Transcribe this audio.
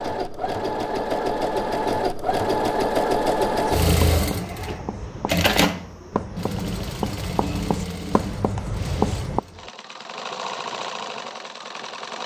(no speech)